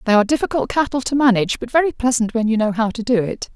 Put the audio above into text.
They are difficult cattle to manage, but very pleasant when you know how to do it.